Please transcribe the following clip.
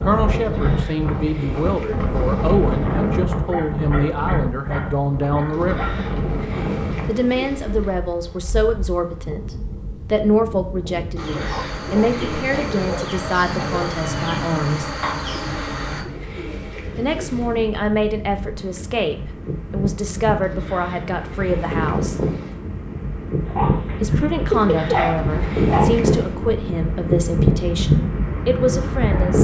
Colonel Shepard seemed to be bewildered, for Owen had just told him the islander had gone down the river. The demands of the rebels were so exorbitant that Norfolk rejected them, and they prepared again to decide the contest by arms. The next morning I made an effort to escape, and was discovered before I had got free of the house. His prudent conduct, however, seems to acquit him of this imputation. It was a friend, as